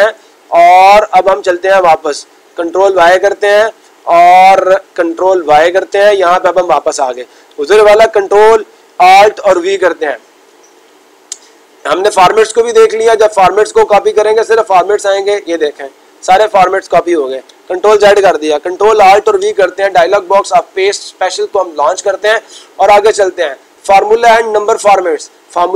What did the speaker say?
हैं और अब हम चलते हैं वापस, कंट्रोल वाई करते हैं और कंट्रोल वाई करते हैं, यहाँ पे अब हम वापस आ गए। उधर वाला कंट्रोल आल्ट और वी करते हैं। हमने फॉर्मेट्स को भी देख लिया, जब फॉर्मेट्स को कॉपी करेंगे सिर्फ फॉर्मेट्स आएंगे, ये देखें सारे फॉर्मेट्स कॉपी हो गए। कंट्रोल जेड कर दिया, कंट्रोल आल्ट और वी करते हैं, dialogue box of paste special को हम लॉन्च करते हैं और आगे चलते हैं। Formula and number formats,